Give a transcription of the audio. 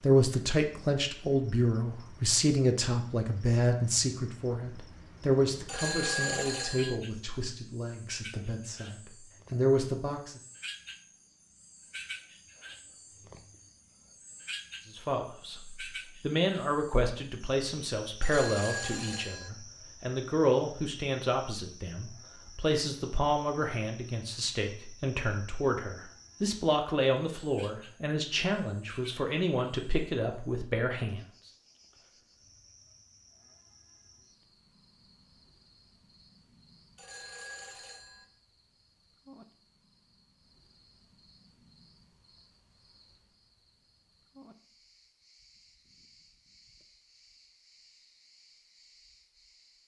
There was the tight-clenched old bureau, receding atop like a bad and secret forehead. There was the cumbersome old table with twisted legs at the bedside. And there was the box. As follows. The men are requested to place themselves parallel to each other, and the girl, who stands opposite them, places the palm of her hand against the stake and turned toward her. This block lay on the floor, and his challenge was for anyone to pick it up with bare hands.